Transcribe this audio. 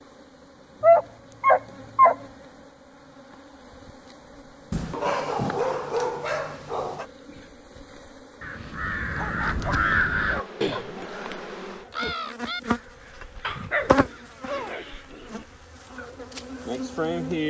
Next frame here.